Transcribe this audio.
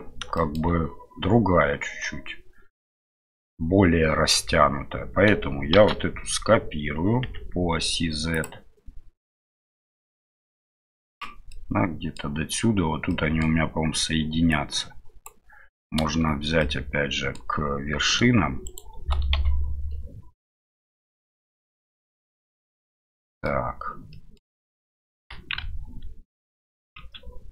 как бы другая чуть-чуть. Более растянутая. Поэтому я вот эту скопирую по оси Z. Где-то до сюда. Вот тут они у меня, по-моему, соединятся. Можно взять опять же к вершинам. Так.